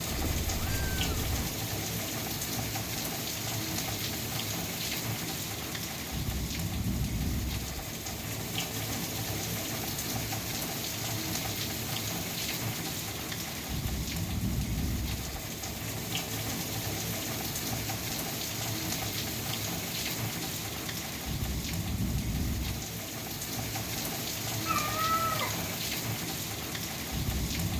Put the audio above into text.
(no speech)